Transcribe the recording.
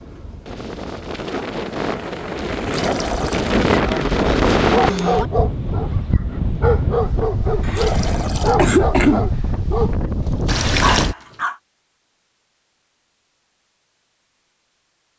(no speech)